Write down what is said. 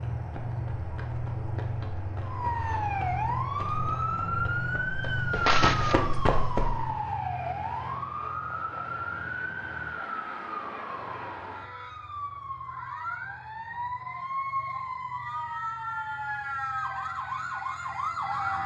(no speech)